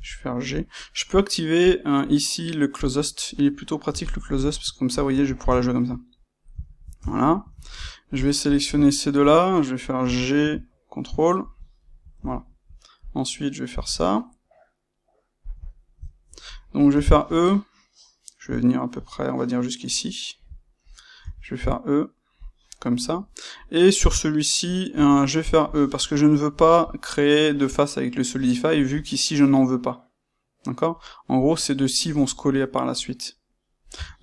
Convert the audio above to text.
Je vais faire G. Je peux activer ici le closest. Il est plutôt pratique le closest parce que comme ça, vous voyez, je vais pouvoir la jouer comme ça. Voilà. Je vais sélectionner ces deux-là. Je vais faire G, CTRL. Voilà. Ensuite, je vais faire ça. Donc je vais faire E. Je vais venir à peu près, on va dire jusqu'ici. Je vais faire E. Comme ça. Et sur celui-ci, je vais faire E, parce que je ne veux pas créer de face avec le Solidify, vu qu'ici je n'en veux pas. D'accord? En gros, ces deux-ci vont se coller par la suite.